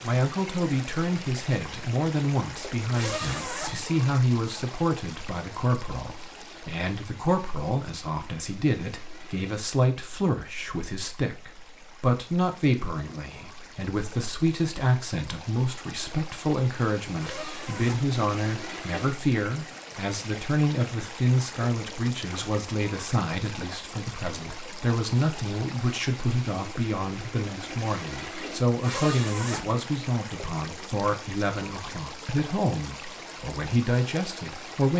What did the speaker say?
My uncle Toby turned his head more than once behind him to see how he was supported by the corporal, and the corporal, as oft as he did it, gave a slight flourish with his stick, but not vaporingly, and with the sweetest accent of most respectful encouragement, bid his honour never fear, as the turning of the thin scarlet breeches was laid aside, at least for the present, there was nothing which should put it off beyond the next morning, so accordingly it was resolved upon for 11 o'clock. But at home, or when he digested, or when